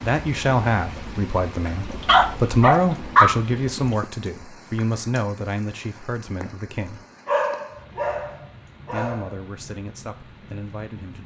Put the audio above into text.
"That you shall have," replied the man, "but tomorrow I shall give you some work to do, for you must know that I am the chief herdsman of the king." He and the mother were sitting at supper, and invited him to